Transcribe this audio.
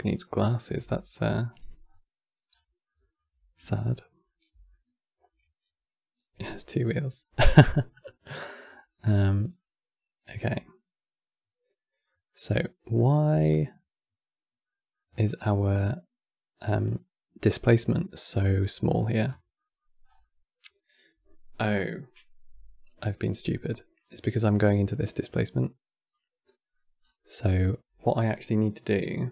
He needs glasses, that's sad. It has 2 wheels. Okay. So why is our displacement so small here? Oh, I've been stupid. It's because I'm going into this displacement. So what I actually need to do